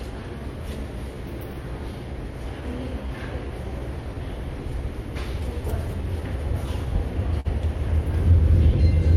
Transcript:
(no speech)